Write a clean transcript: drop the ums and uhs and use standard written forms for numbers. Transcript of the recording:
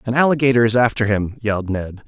"An alligator is after him," yelled Ned.